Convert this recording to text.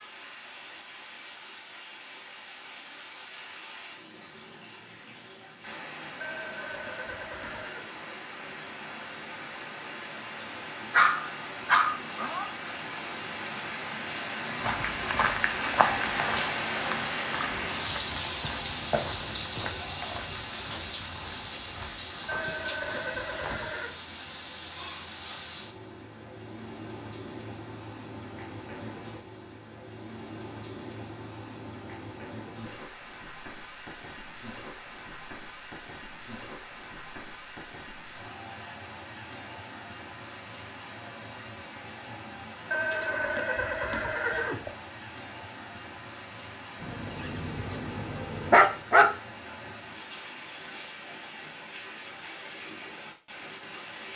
(no speech)